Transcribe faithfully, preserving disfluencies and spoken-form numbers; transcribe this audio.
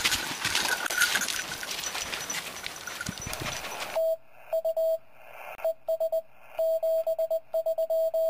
(no speech)